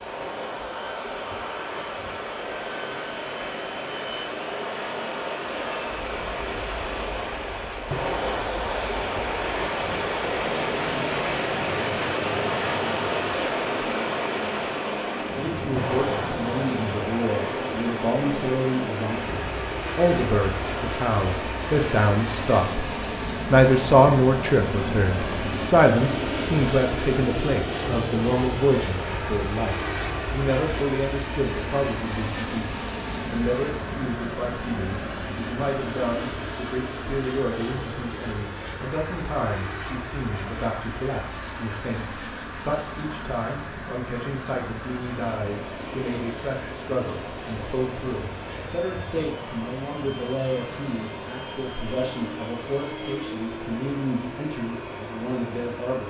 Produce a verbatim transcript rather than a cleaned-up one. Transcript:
Due to work longings of war, he involuntarily adopted Aldebert the cow. The sounds stopped. Neither saw nor chirp was heard. Silence seemed to have taken the place of the normal voicing of the bird life. He never fully understood the causes of this disease, and never excused it by fear, as he might have done the great superiority of his enemy. A dozen times he seemed about to collapse in a faint, but each time, on catching sight of Deane's eyes, he made a fresh struggle and pulled through. Confederate states could no longer delay assuming actual possession of a fortification commanding the entrance of one of their harbors.